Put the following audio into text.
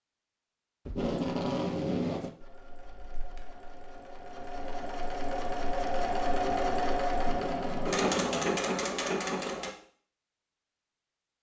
(no speech)